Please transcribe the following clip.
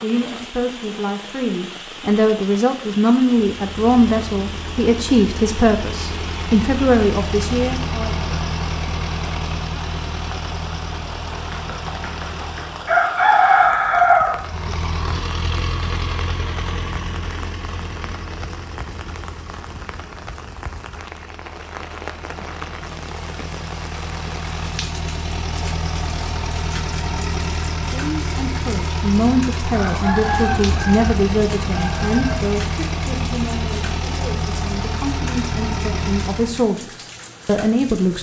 being exposed to fly freely, and though the result was nominally a drawn battle, he achieved his purpose. In February of this year, in moments of peril and difficulty never deserted him, and, though strict discipline always became the confidence and protection of his soldiers, enabled Luke